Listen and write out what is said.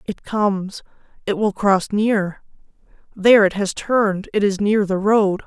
It comes. It will cross near. There it has turned. It is near the road.